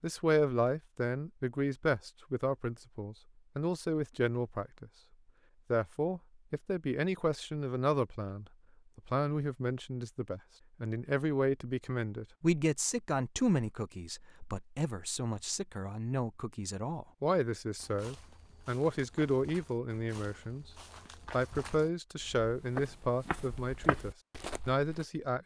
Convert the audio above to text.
This way of life, then, agrees best with our principles, and also with general practice. Therefore, if there be any question of another plan, the plan we have mentioned is the best, and in every way to be commended. We'd get sick on too many cookies, but ever so much sicker on no cookies at all. Why this is so, and what is good or evil in the emotions, I propose to show in this part of my treatise. Neither does he act